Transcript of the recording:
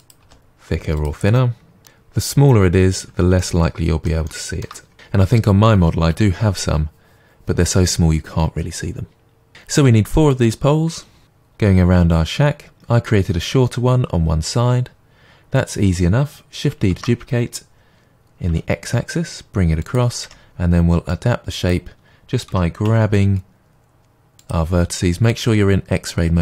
thicker or thinner. The smaller it is, the less likely you'll be able to see it. And I think on my model I do have some, but they're so small you can't really see them. So we need 4 of these poles going around our shack. I created a shorter one on one side. That's easy enough. Shift-D to duplicate in the X-axis, bring it across, and then we'll adapt the shape just by grabbing our vertices. Make sure you're in X-ray mode